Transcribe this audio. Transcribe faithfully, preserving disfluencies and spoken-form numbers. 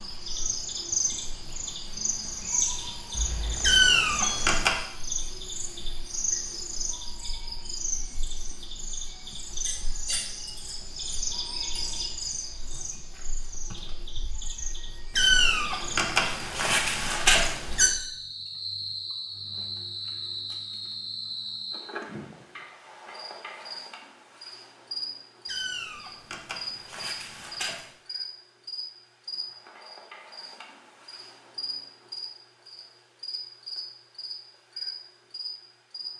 (no speech)